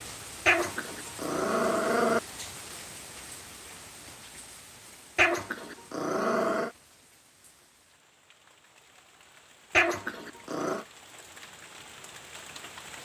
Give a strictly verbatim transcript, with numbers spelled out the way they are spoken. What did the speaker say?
(no speech)